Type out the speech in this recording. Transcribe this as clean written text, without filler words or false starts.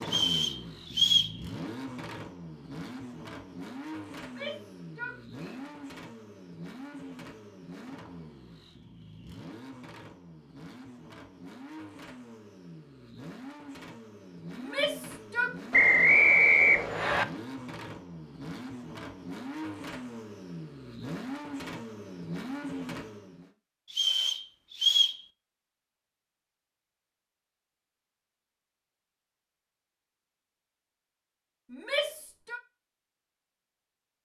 (no speech)